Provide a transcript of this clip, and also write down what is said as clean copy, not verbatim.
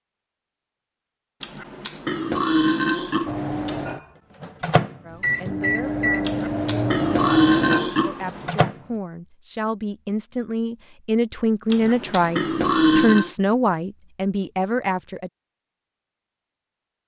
And therefrom abstract corn shall be instantly, in a twinkling and a trice, turn snow white, and be ever after a